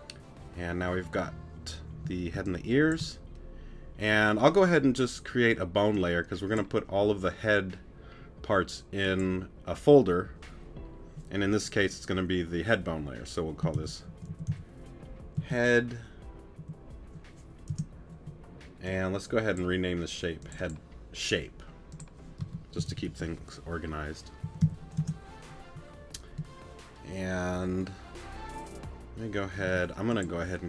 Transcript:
And now we've got the head and the ears. And I'll go ahead and just create a bone layer because we're going to put all of the head parts in a folder. And in this case, it's going to be the head bone layer. So we'll call this head. And let's go ahead and rename the shape head shape, just to keep things organized. And let me go ahead. I'm going to go ahead and